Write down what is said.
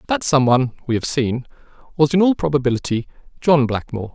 That someone, we have seen, was in all probability John Blackmore.